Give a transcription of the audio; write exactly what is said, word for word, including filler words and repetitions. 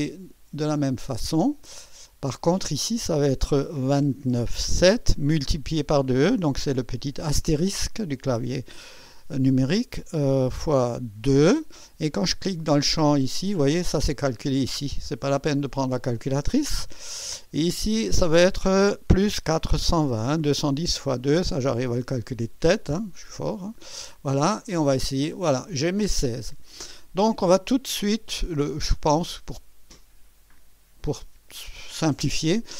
Et de la même façon, par contre ici ça va être vingt-neuf virgule sept multiplié par deux, donc c'est le petit astérisque du clavier numérique, euh, fois deux, et quand je clique dans le champ ici, vous voyez, ça c'est calculé ici, c'est pas la peine de prendre la calculatrice, et ici ça va être plus quatre cent vingt, deux cent dix fois deux, ça j'arrive à le calculer de tête, hein, je suis fort, hein. Voilà, et on va essayer, voilà, j'ai mes seize. Donc on va tout de suite, le, je pense, pour, pour simplifier,